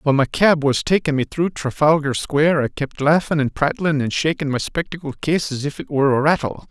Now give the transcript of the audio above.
While my cab was taking me through Trafalgar Square, I kept laughing and prattling and shaking my spectacle case as if it were a rattle.